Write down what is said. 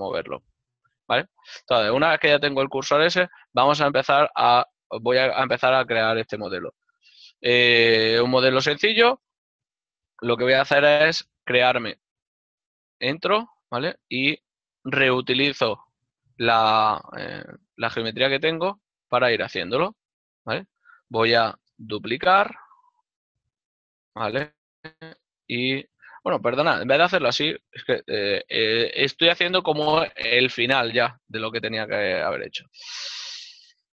moverlo, ¿vale? Entonces, una vez que ya tengo el cursor ese, voy a empezar a crear este modelo. Un modelo sencillo, lo que voy a hacer es crearme, entro, ¿vale? Y reutilizo la geometría que tengo para ir haciéndolo, ¿vale? Voy a duplicar, ¿vale? Y, bueno, perdona, en vez de hacerlo así, es que estoy haciendo como el final ya de lo que tenía que haber hecho.